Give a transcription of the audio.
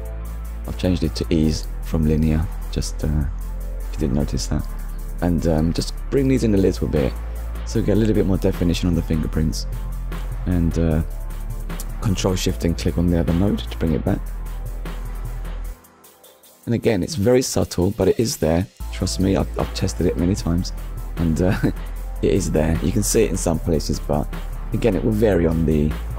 I've changed it to ease from linear, just if you didn't notice that. And just bring these in a little bit, so get a little bit more definition on the fingerprints. And Control Shift and click on the other node to bring it back. And again, it's very subtle, but it is there. Trust me, I've tested it many times, and it is there. You can see it in some places, but again, it will vary on the